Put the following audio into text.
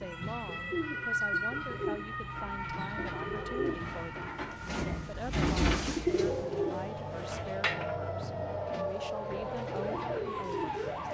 stay long because I wondered how you could find time and opportunity for them. But otherwise, they are the delight of our spare hours, and we shall read them over and over again.